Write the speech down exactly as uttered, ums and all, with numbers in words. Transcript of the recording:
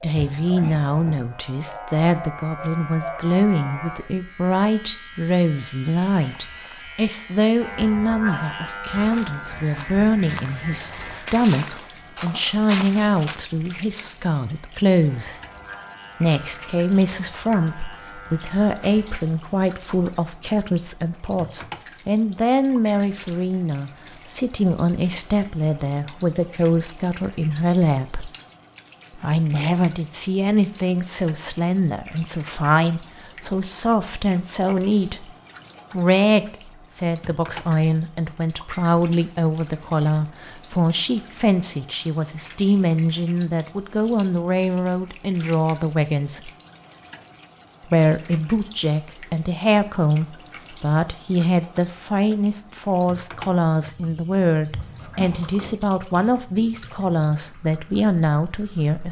Davy now noticed that the goblin was glowing with a bright rosy light, as though a number of candles were burning in his stomach and shining out through his scarlet clothes. Next came Missus Frump, with her apron quite full of kettles and pots, and then Mary Farina, sitting on a step-ladder with a coal scuttle in her lap. "I never did see anything so slender and so fine, so soft and so neat." "Correct," said the Box Iron, and went proudly over the collar, for she fancied she was a steam engine that would go on the railroad and draw the wagons. "Well, a bootjack and a hair-comb, but he had the finest false collars in the world, and it is about one of these collars that we are now to hear a